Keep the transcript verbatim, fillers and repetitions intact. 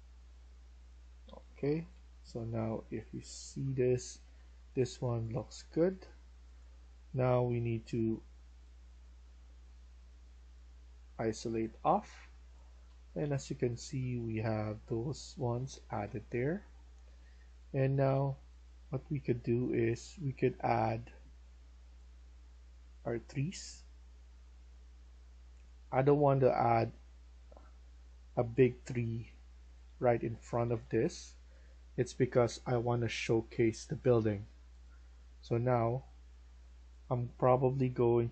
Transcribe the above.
Okay, so now if you see this, this one looks good. Now we need to isolate off, and as you can see, we have those ones added there. And now what we could do is we could add our trees. I don't want to add a big tree right in front of this. It's because I want to showcase the building. So now I'm probably going